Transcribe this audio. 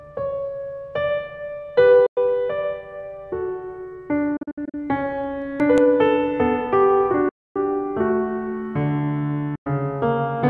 (no speech)